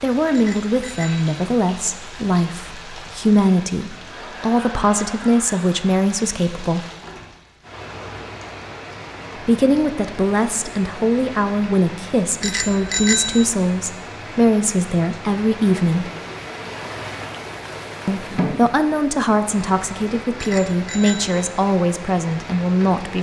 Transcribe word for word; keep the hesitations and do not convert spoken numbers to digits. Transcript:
There were mingled with them, nevertheless, life, humanity, all the positiveness of which Marius was capable. Beginning with that blessed and holy hour when a kiss betrothed these two souls, Marius was there every evening. Though unknown to hearts intoxicated with purity, nature is always present and will not be